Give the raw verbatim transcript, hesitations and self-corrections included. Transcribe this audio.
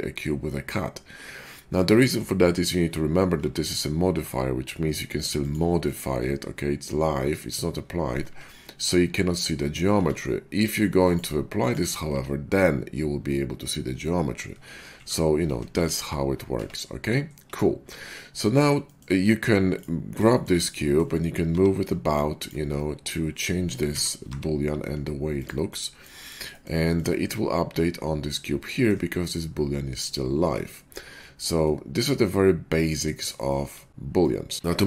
a cube with a cut. Now the reason for that is you need to remember that this is a modifier, which means you can still modify it, okay? It's live, it's not applied, so you cannot see the geometry. If you're going to apply this, however, then you will be able to see the geometry. So, you know, that's how it works, okay? Cool. So now you can grab this cube and you can move it about, you know, to change this boolean and the way it looks. And it will update on this cube here because this boolean is still live. So these are the very basics of booleans. Now to